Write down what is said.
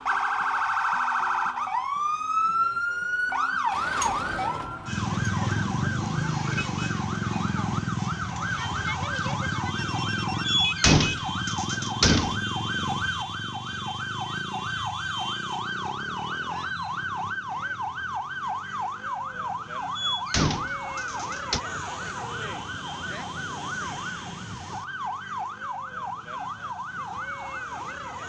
(no speech)